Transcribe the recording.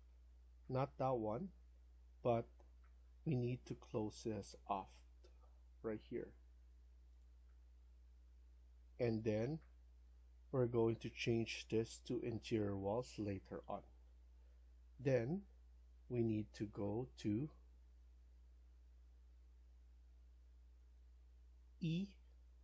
Not that one, but we need to close this off right here. And then we're going to change this to interior walls later on. Then we need to go to E,